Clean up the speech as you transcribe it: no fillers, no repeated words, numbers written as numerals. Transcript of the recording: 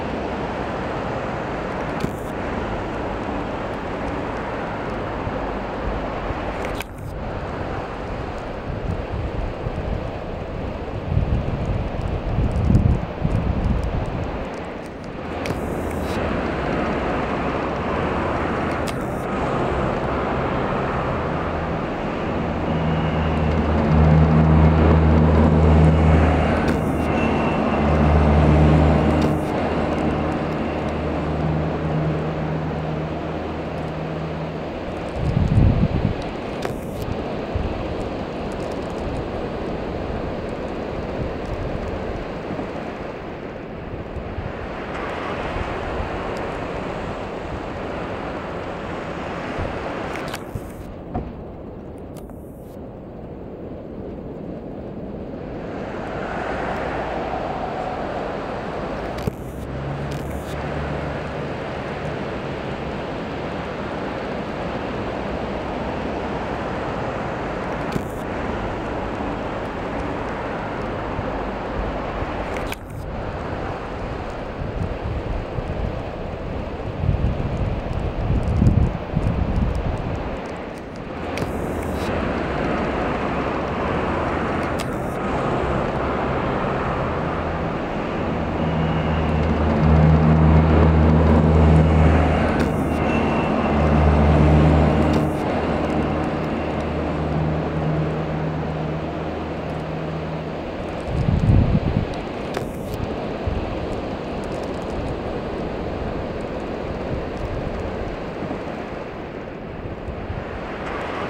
(no speech)